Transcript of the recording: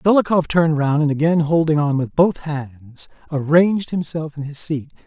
Dólokhov turned round and again holding on with both hands, arranged himself in his seat,